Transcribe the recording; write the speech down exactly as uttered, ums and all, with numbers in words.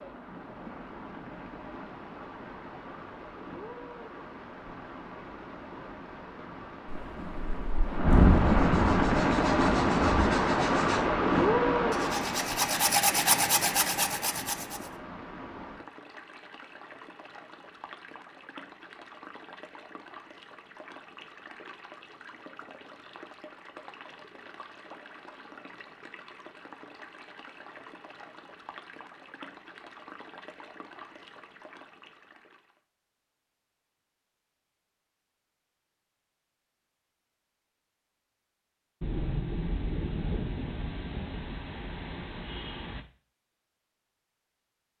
(no speech)